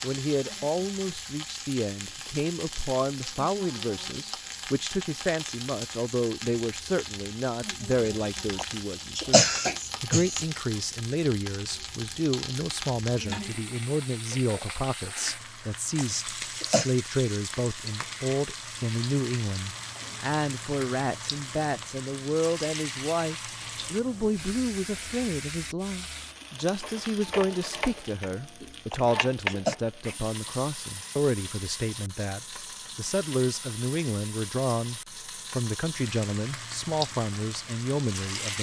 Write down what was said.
When he had almost reached the end, he came upon the following verses, which took his fancy much, although they were certainly not very like those he was inserting. The great increase in later years was due in no small measure to the inordinate zeal for profits that seized slave traders both in Old and in New England. And for rats and bats and the world and his wife, Little Boy Blue was afraid of his life. Just as he was going to speak to her, the tall gentleman stepped upon the crossing. Authority for the statement that the settlers of New England were drawn from the country gentlemen, small farmers, and yeomanry of the